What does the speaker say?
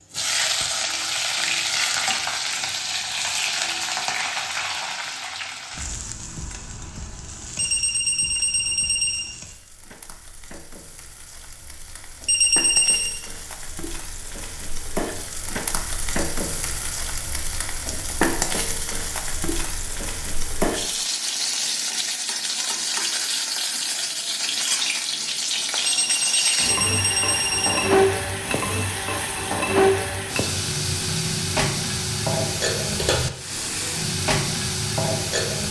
(no speech)